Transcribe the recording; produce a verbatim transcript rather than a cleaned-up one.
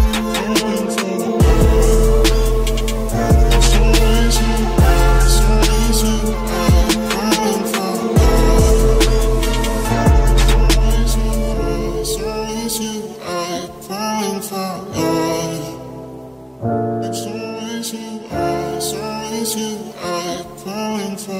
It's always you, I, it's always you, I, falling for